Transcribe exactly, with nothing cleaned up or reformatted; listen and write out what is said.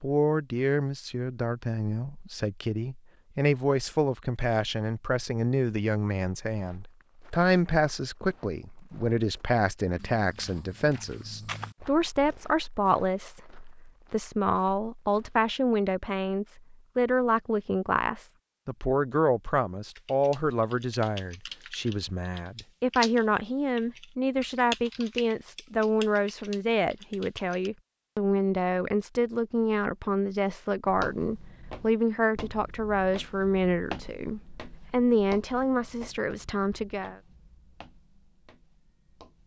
"Poor dear Monsieur d'Artagnan!" said Kitty, in a voice full of compassion, and pressing anew the young man's hand. Time passes quickly when it is passed in attacks and defenses. Doorsteps are spotless. The small, old-fashioned window panes glitter like looking glass. The poor girl promised all her lover desired. She was mad. "If I hear not him, neither should I be convinced though one rose from the dead," he would tell you. The window and stood looking out upon the desolate garden, leaving her to talk to Rose for a minute or two, and then telling my sister it was time to go.